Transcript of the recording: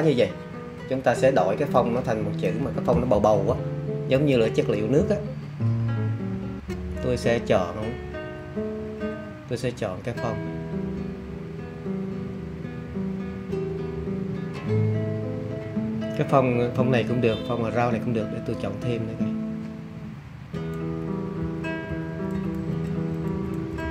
như vậy. Chúng ta sẽ đổi cái phông nó thành một chữ mà cái phông nó bầu bầu á, giống như là chất liệu nước á. Tôi sẽ chọn cái phông. Cái phông này cũng được, phông ở rau này cũng được, để tôi chọn thêm nữa.